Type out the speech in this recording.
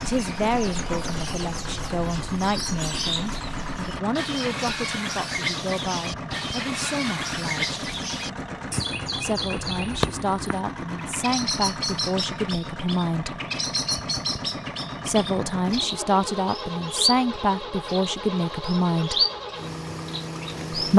It is very important that the letter should go on tonight's meal train, and if one of you will drop it in the box as you go by, I'll be so much obliged. Several times she started up and then sank back before she could make up her mind. Several times she started up and then sank back before she could make up her mind.